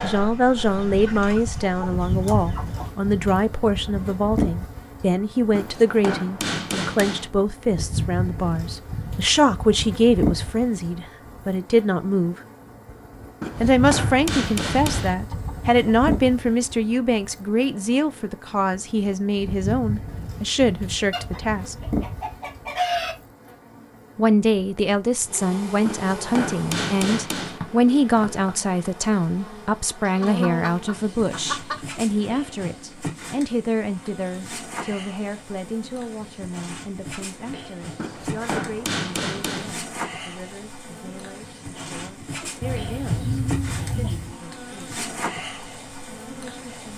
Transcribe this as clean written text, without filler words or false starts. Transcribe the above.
Jean Valjean laid Marius down along the wall, on the dry portion of the vaulting. Then he went to the grating and clenched both fists round the bars. The shock which he gave it was frenzied, but it did not move. And I must frankly confess that, had it not been for Mr. Ewbank's great zeal for the cause he has made his own, I should have shirked the task. One day the eldest son went out hunting, and when he got outside the town, up sprang a hare out of a bush, and he after it, and hither and thither, till the hare fled into a watermill, and the prince after it, beyond the great and very the rivers, the daylight, the shore, very near.